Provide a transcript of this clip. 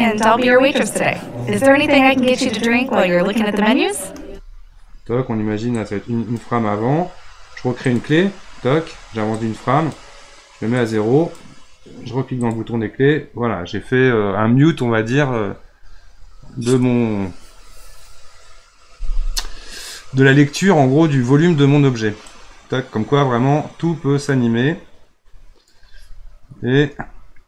And I'll be your waitress today. Is there anything I can get you to drink while you're looking at the menus? Toc, on imagine, là, ça va être une frame avant. Je recrée une clé. Toc, j'avance d'une frame. Je le mets à 0. Je reclique dans le bouton des clés. Voilà, j'ai fait un mute, on va dire, de la lecture, en gros, du volume de mon objet. Toc, comme quoi, vraiment, tout peut s'animer. Et